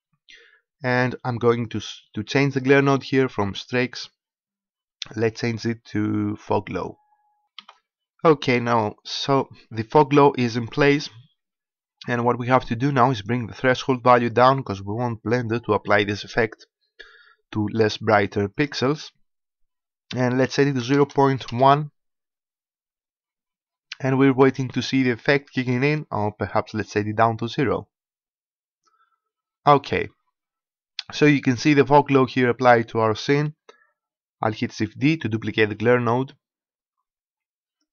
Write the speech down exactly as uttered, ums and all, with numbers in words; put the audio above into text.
And I'm going to, to change the glare node here from Strakes. Let's change it to Fog Glow. Okay, now so the Fog Glow is in place, and what we have to do now is bring the threshold value down, because we want Blender to apply this effect to less brighter pixels. And let's set it to zero point one, and we're waiting to see the effect kicking in, or perhaps let's set it down to zero. Okay, so you can see the Fog Glow here applied to our scene. I'll hit Shift D to duplicate the glare node.